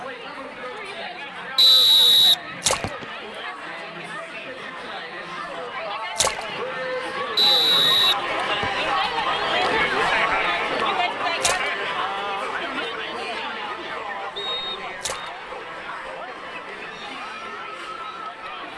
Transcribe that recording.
(no speech)